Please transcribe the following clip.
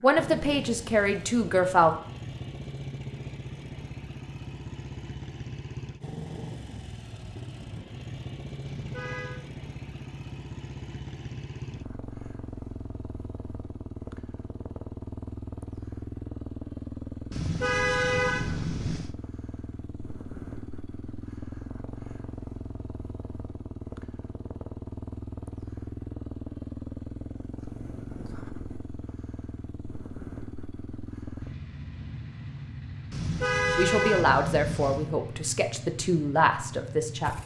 One of the pages carried 2 gerfalcons. We shall be allowed, therefore, we hope, to sketch the 2 last of this chapter.